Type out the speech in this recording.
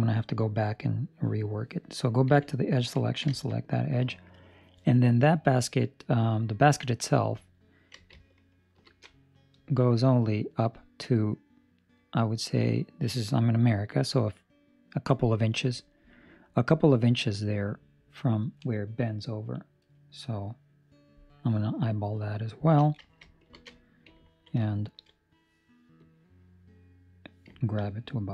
I'm gonna have to go back and rework it. So go back to the edge selection, select that edge, and then that basket, the basket itself goes only up to, I would say, I'm in America, so a couple of inches there from where it bends over. So I'm gonna eyeball that as well and grab it to about